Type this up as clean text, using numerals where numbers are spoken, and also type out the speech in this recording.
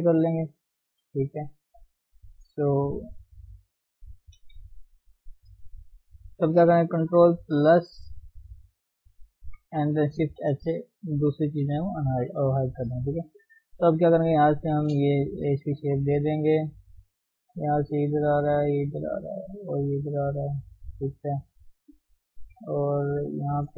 कर लेंगे, ठीक है। तो तब क्या करें, control plus and then shift H से दूसरी चीजें वो हाइड कर दें, ठीक है। तो अब क्या करेंगे, यहाँ से हम ये ऐसी शेप दे देंगे, यहाँ से इधर आ रहा है, इधर आ रहा है और इधर आ रहा है, ठीक है। और यहाँ